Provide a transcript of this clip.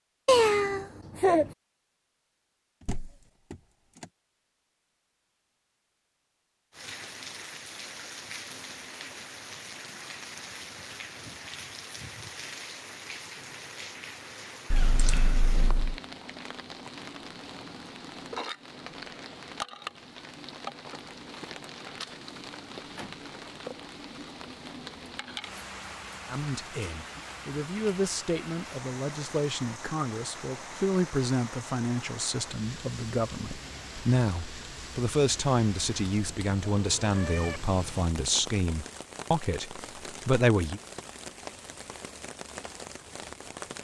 In. A review of this statement of the legislation of Congress will clearly present the financial system of the government. Now, for the first time, the city youth began to understand the old Pathfinder's scheme. Pocket, but they were